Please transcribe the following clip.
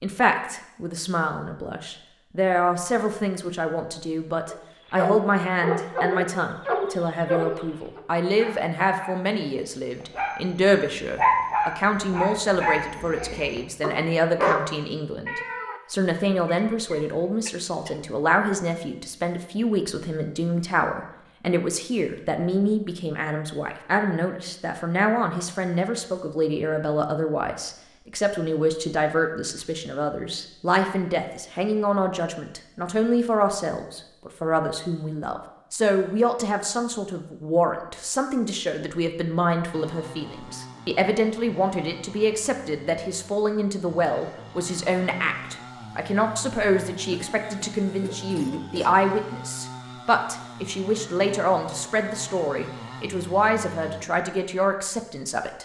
In fact, with a smile and a blush, there are several things which I want to do, but I hold my hand and my tongue till I have your approval. I live, and have for many years lived, in Derbyshire, a county more celebrated for its caves than any other county in England. Sir Nathaniel then persuaded old Mr. Salton to allow his nephew to spend a few weeks with him at Doom Tower, and it was here that Mimi became Adam's wife. Adam noticed that from now on his friend never spoke of Lady Arabella otherwise, except when he wished to divert the suspicion of others. Life and death is hanging on our judgment, not only for ourselves, but for others whom we love. So we ought to have some sort of warrant, something to show that we have been mindful of her feelings. He evidently wanted it to be accepted that his falling into the well was his own act. I cannot suppose that she expected to convince you, the eyewitness. But if she wished later on to spread the story, it was wise of her to try to get your acceptance of it.